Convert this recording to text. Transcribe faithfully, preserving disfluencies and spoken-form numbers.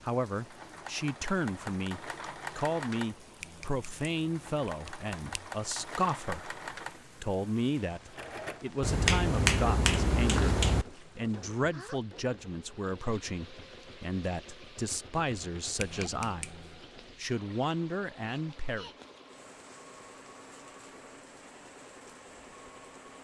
However, she turned from me, called me profane fellow and a scoffer, told me that it was a time of God's anger, and dreadful judgments were approaching, and that despisers such as I should wander and perish.